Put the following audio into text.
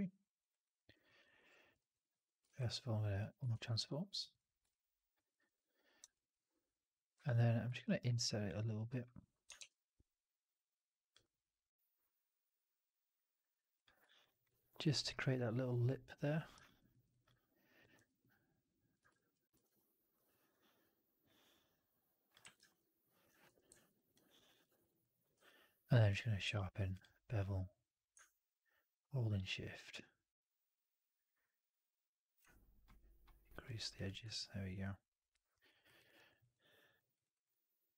First of all, I'm going to unlock transforms. And then I'm just going to insert it a little bit. Just to create that little lip there. And then I'm just going to sharpen, bevel, holding shift. Increase the edges, there we go.